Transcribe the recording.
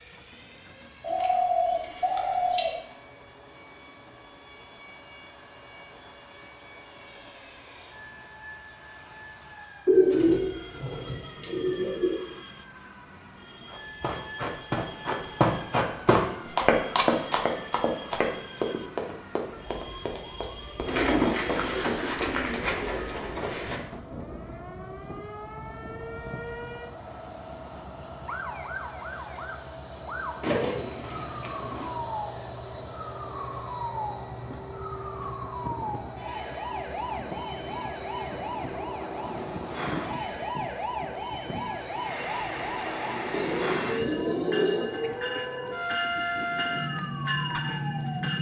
(no speech)